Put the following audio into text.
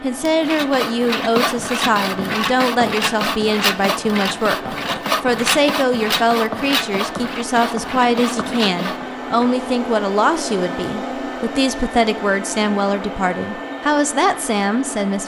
Consider what you owe to society, and don't let yourself be injured by too much work. For the sake of your fellow creatures, keep yourself as quiet as you can. Only think what a loss you would be." With these pathetic words, Sam Weller departed. "How is that, Sam?" said Mr.